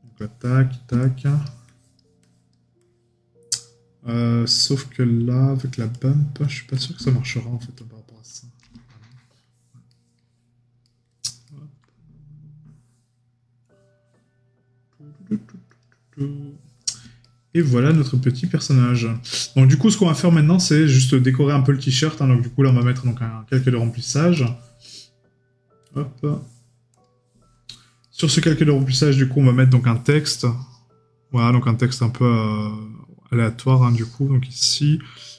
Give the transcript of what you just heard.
Donc là, tac, tac. Sauf que là, avec la bump, je suis pas sûr que ça marchera en fait par rapport à ça. Et voilà notre petit personnage. Donc du coup, ce qu'on va faire maintenant, c'est juste décorer un peu le t-shirt. Hein. Donc du coup, là, on va mettre donc, un calque de remplissage. Hop. Sur ce calque de remplissage, du coup, on va mettre donc un texte. Voilà, donc un texte un peu aléatoire, hein, du coup. Donc ici,